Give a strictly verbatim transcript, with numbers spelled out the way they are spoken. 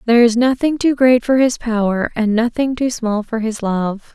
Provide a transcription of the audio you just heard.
There is nothing too great for his power, and nothing too small for his love.